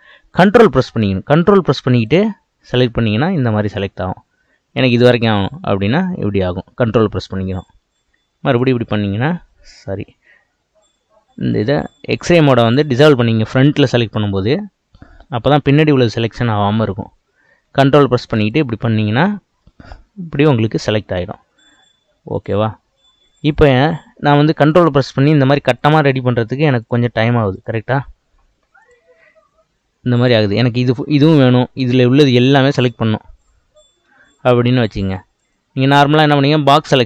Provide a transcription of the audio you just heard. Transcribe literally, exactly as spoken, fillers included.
Control press பண்ணிக்கணும். Control press பண்ணிக்கிட்டு select பண்ணிங்கன்னா இந்த மாதிரி செலக்ட் ஆகும். எனக்கு இது வரைக்கும் ஆகும் அப்படின்னா இப்படி ஆகும். கண்ட்ரோல் ப்ரெஸ் பண்ணிக்கணும். மறுபடியும் இப்படி பண்ணிங்கன்னா சரி. இந்த இதை எக்ஸ்ரே மோடை வந்து டிசால்வ் பண்ணிங்க ஃப்ரண்ட்டில் செலக்ட் பண்ணும்போது. அப்போ தான் பின்னாடி உள்ள செலெக்ஷன் ஆகாமல் இருக்கும். கண்ட்ரோல் ப்ரெஸ் பண்ணிக்கிட்டு இப்படி பண்ணிங்கன்னா இப்படி உங்களுக்கு செலக்ட் ஆகிடும். ஓகேவா? இப்போ நான் வந்து கண்ட்ரோல் ப்ரெஸ் பண்ணி இந்த மாதிரி கட்டமாக ரெடி பண்ணுறதுக்கு எனக்கு கொஞ்சம் டைம் ஆகுது. கரெக்டாக இந்த மாதிரி ஆகுது. எனக்கு இது இதுவும் வேணும், இதில் உள்ளது எல்லாமே செலக்ட் பண்ணணும் அப்படின்னு வச்சுங்க. நீங்கள் நார்மலாக என்ன பண்ணீங்க, பாக்ஸ் செலக்ட்